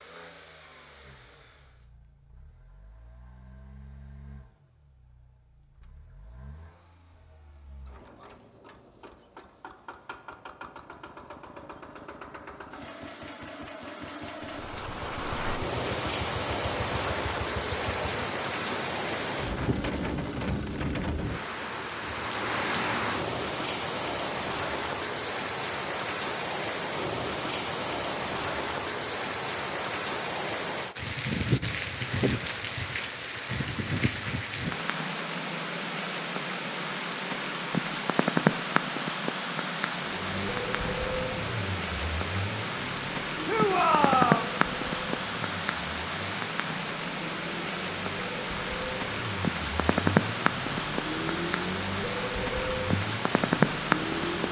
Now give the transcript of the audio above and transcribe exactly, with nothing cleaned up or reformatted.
(no speech)